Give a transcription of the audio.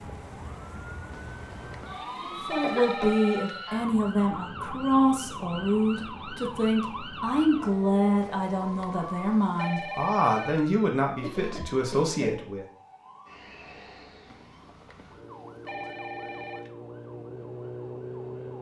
What would be if any of them are cross or rude to think, I'm glad I don't know that they're mine. Ah, then you would not be fit to associate with.